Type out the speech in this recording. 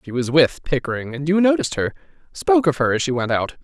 He was with Pickering, and you noticed her, spoke of her as she went out.